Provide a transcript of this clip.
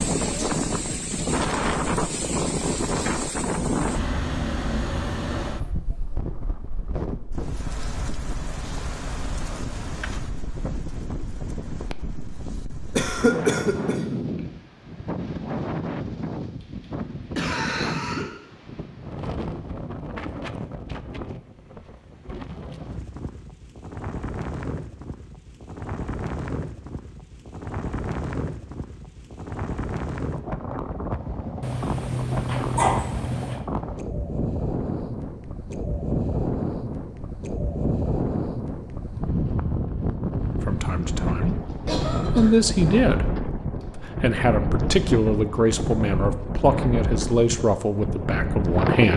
And this he did, and had a particularly graceful manner of plucking at his lace ruffle with the back of one hand,